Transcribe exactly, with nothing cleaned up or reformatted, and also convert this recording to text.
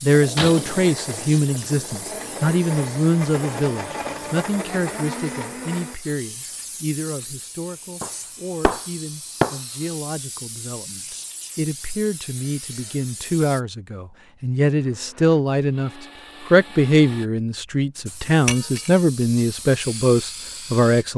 There is no trace of human existence, not even the ruins of a village, nothing characteristic of any period, either of historical or even of geological development. It appeared to me to begin two hours ago, and yet it is still light enough to... Correct behavior in the streets of towns has never been the especial boast of our excellent